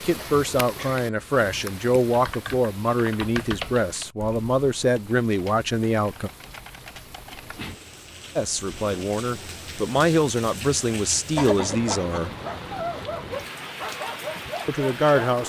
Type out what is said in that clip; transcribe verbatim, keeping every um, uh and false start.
Kit burst out crying afresh, and Joe walked the floor muttering beneath his breath, while the mother sat grimly watching the outcome. "Yes," replied Warner, "but my hills are not bristling with steel as these are." "Go to the guardhouse